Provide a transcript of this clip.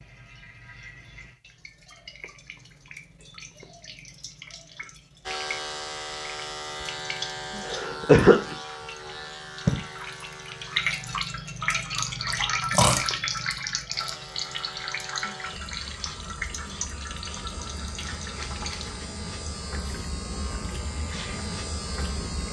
(no speech)